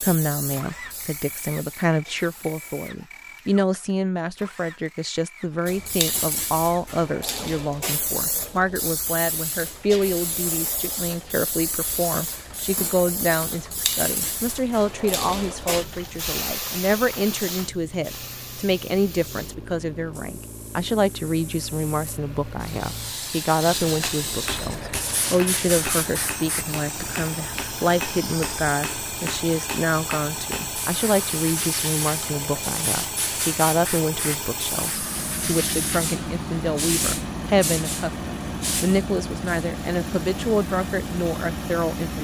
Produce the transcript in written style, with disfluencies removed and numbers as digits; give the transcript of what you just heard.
"Come now, ma'am," said Dixon with a kind of cheerful authority. "You know, seeing Master Frederick is just the very thing of all others you're longing for." Margaret was glad when her filial duties strictly and carefully performed, she could go down into the study. Mr. Hill treated all his fellow creatures alike. It never entered into his head to make any difference because of their rank. "I should like to read you some remarks in a book I have." He got up and went to his bookshelf. Oh, you should have heard her speak of life to come to life hidden with God, that she is now gone to. "I should like to read you some remarks in a book I have." He got up and went to his bookshelf, to which the drunken infidel Weaver had been accustomed. But Nicholas was neither an habitual drunkard nor a thorough infidel.